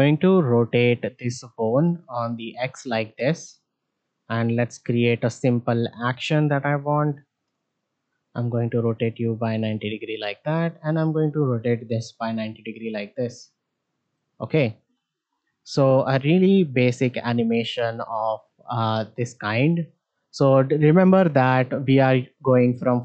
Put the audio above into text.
Going to rotate this bone on the X like this, and let's create a simple action that I want. I'm going to rotate you by 90 degree like that, and I'm going to rotate this by 90 degree like this. Okay, so a really basic animation of this kind. So remember that we are going from